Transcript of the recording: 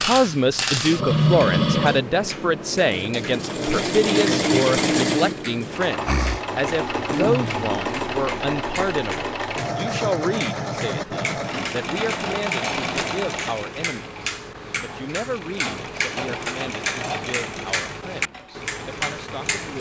Cosmus, Duke of Florence, had a desperate saying against perfidious or neglecting friends, as if those wrongs were unpardonable. "You shall read," saith he, "that we are commanded to forgive our enemies, but you never read that we are commanded to forgive our friends." And upon a stalk of